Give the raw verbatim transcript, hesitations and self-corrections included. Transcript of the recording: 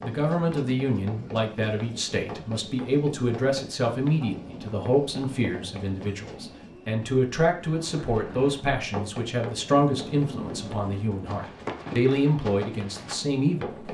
The government of the Union, like that of each state, must be able to address itself immediately to the hopes and fears of individuals, and to attract to its support those passions which have the strongest influence upon the human heart. Daily employed against the same evil,